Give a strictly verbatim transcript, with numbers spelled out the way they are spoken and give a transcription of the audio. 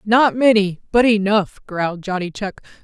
"Not many, but enough," growled Johnny Chuck.